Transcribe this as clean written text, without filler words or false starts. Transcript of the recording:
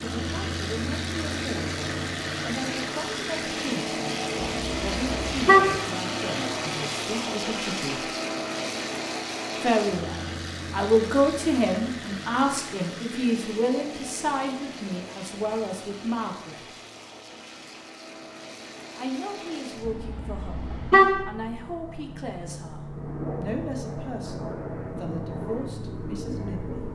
Very well. I will go to him and ask him if he is willing to side with me as well as with Margaret. I know he is working for her, and I hope he clears her. No less a person than the divorced Mrs. Midway.